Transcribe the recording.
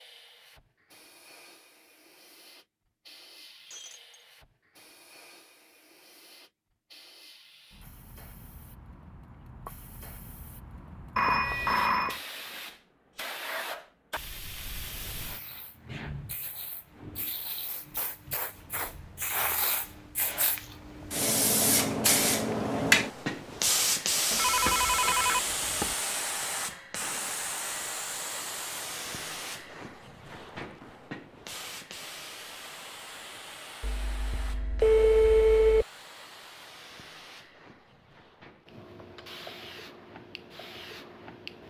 (no speech)